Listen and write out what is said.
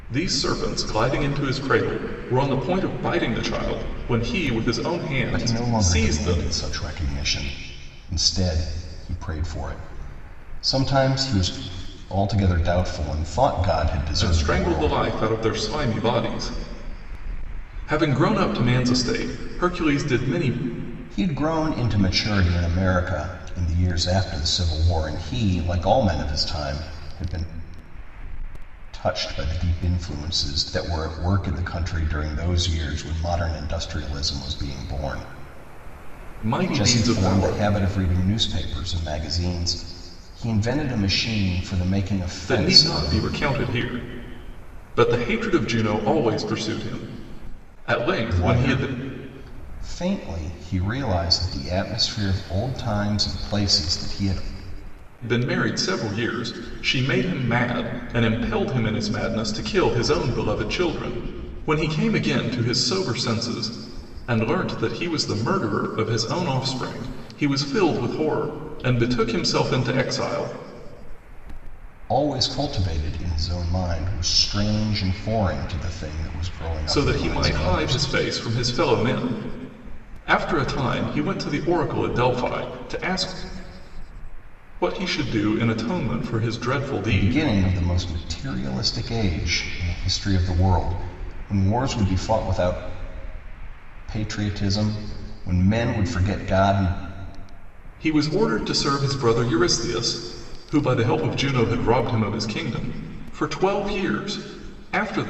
These serpents, gliding into his cradle, were on the point of biting the child, when he, with his own hands, seized them. But he no longer demanded such recognition. Instead, he prayed for it. Sometimes he was altogether doubtful and thought God had deserved and strangled the life out of their slimy bodies. Having grown up to man's estate, Hercules did many... He had grown into maturity in America in the years after the Civil War, and he, like all men of his time, had been touched by the deep influences that were at work in the country during those years when modern industrialism was being born. Mighty deeds of power. The habit of reading newspapers and magazines, he invented a machine for the making of that need not be recounted here. But the hatred of Juno always pursued him. At length, when he had faintly, he realized that the atmosphere of old times and places that he had been married several years, she made him mad, and impelled him in his madness to kill his own beloved children. When he came again to his sober senses, and learnt that he was the murderer of his own offspring, he was filled with horror, and betook himself into exile. Always cultivated in his own mind was strange and foreign to the thing that was growing up, so that he might hide his face from his fellow men. After a time, he went to the oracle at Delphi to ask what he should do in atonement for his dreadful deed. The beginning of the most materialistic age in the history of the world, when wars would be fought without patriotism, when men would forget God. He was ordered to serve his brother Eurystheus, who by the help of Juno had robbed him of his kingdom, for 12 years. After